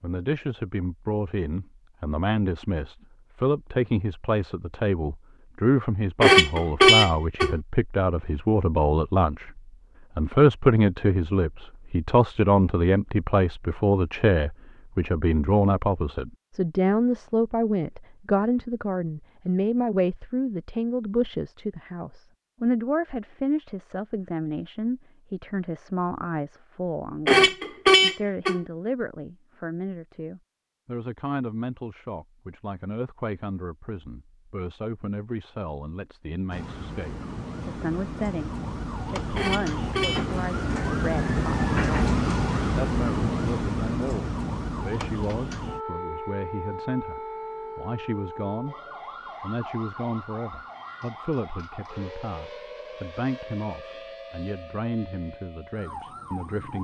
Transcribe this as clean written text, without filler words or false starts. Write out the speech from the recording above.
When the dishes had been brought in and the man dismissed, Philip, taking his place at the table, drew from his buttonhole a flower which he had picked out of his water bowl at lunch, and first putting it to his lips, he tossed it on to the empty place before the chair which had been drawn up opposite. So down the slope I went, got into the garden, and made my way through the tangled bushes to the house. When the dwarf had finished his self-examination, he turned his small eyes full on God and stared at him deliberately for a minute or two. There was a kind of mental shock which, like an earthquake under a prison, bursts open every cell and lets the inmates escape. The sun was setting. It plunged towards the light red hot. That moment Philip had known all. Where she was, for it was where he had sent her. Why she was gone, and that she was gone forever. But Philip had kept him apart, had banked him off, and yet drained him to the dregs in the drifting